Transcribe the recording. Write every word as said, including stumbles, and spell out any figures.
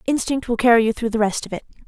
Instinct will carry you through the rest of it.